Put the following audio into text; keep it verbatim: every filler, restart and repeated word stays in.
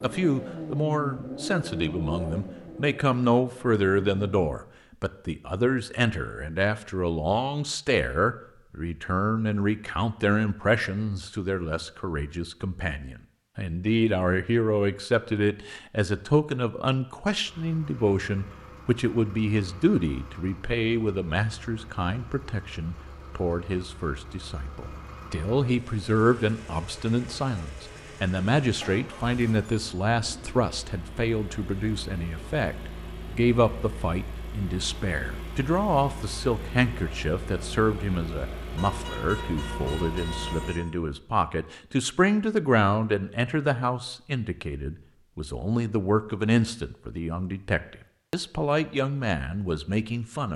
A few, the more sensitive among them, may come no further than the door, but the others enter, and after a long stare, return and recount their impressions to their less courageous companion. Indeed, our hero accepted it as a token of unquestioning devotion, which it would be his duty to repay with a master's kind protection toward his first disciple. Still, he preserved an obstinate silence, and the magistrate, finding that this last thrust had failed to produce any effect, gave up the fight in despair. To draw off the silk handkerchief that served him as a muffler, to fold it and slip it into his pocket, to spring to the ground and enter the house indicated, was only the work of an instant for the young detective. This polite young man was making fun of